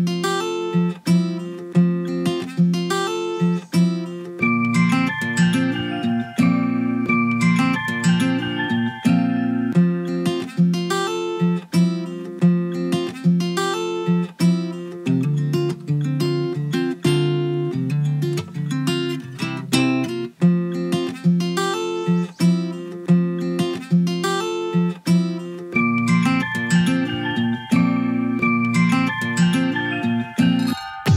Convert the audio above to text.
(no speech)